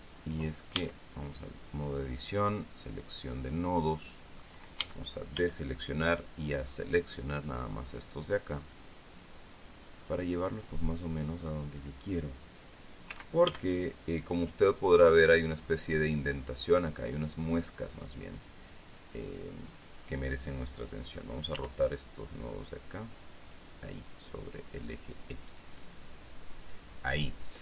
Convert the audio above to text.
y es que vamos al modo edición, selección de nodos, vamos a deseleccionar y a seleccionar nada más estos de acá para llevarlos pues más o menos a donde yo quiero, porque como usted podrá ver hay una especie de indentación acá, hay unas muescas más bien que merecen nuestra atención. Vamos a rotar estos nodos de acá, ahí, sobre el eje X, ahí.